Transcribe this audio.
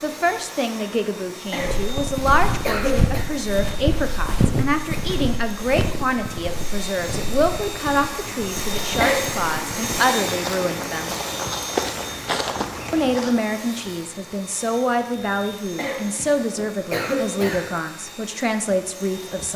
The first thing the Gigaboo came to was a large orchard of preserved apricots, and after eating a great quantity of the preserves, it willfully cut off the trees with its sharp claws and utterly ruined them. Native American cheese has been so widely ballyhooed, and so deservedly, as Liederkranz, which translates wreath of